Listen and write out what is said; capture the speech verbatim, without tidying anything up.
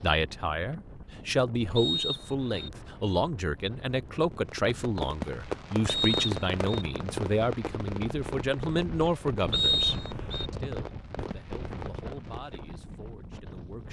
Thy attire shall be hose of full length, a long jerkin, and a cloak a trifle longer. Loose breeches by no means, for they are becoming neither for gentlemen nor for governors. Still, if the health of the whole body is forged in the workshop,